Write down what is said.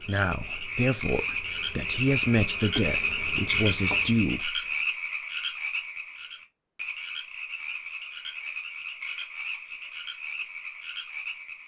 Now, therefore, that he has met the death which was his due,